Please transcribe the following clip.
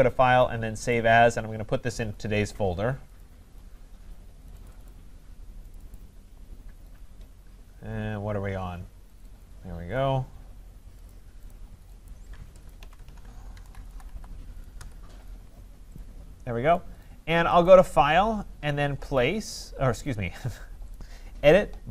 go to File and then Save As, and I'm going to put this in today's folder. And what are we on? There we go. There we go. And I'll go to File and then Place, or excuse me, Edit,